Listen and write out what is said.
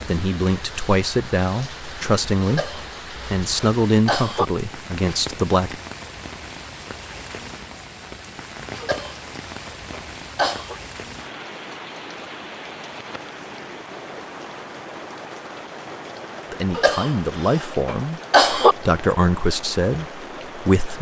Then he blinked twice at Val, trustingly, and snuggled in comfortably against the black. Any kind of life form, Dr. Arnquist said, with